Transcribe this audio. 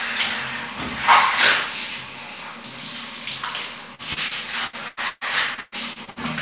(no speech)